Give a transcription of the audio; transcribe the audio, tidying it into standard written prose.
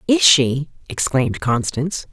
"Is she?" exclaimed Constance.